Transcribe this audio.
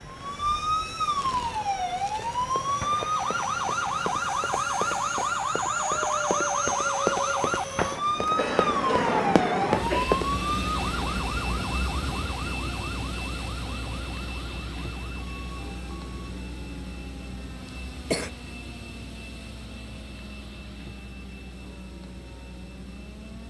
(no speech)